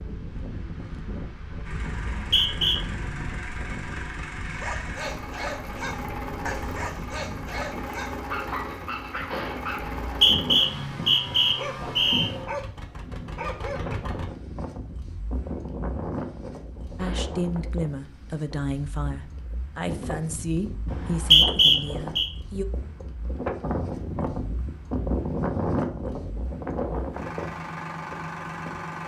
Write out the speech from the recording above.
Ash-dimmed glimmer of a dying fire. "I fancy," he said with a leer, "you..."